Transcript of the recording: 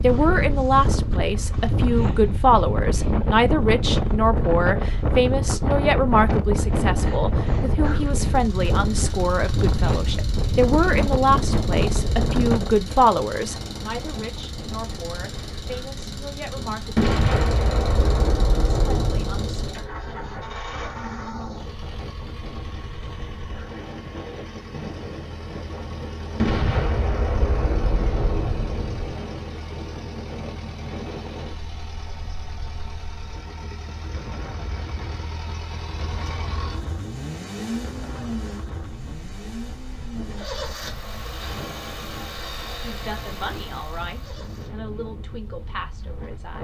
There were, in the last place, a few good followers, neither rich nor poor, famous nor yet remarkably successful, with whom he was friendly on the score of good fellowship. There were, in the last place, a few good followers, neither rich nor poor, famous nor yet remarkably friendly on the score. He's got the bunny all right, and a little twinkle passed over his eye.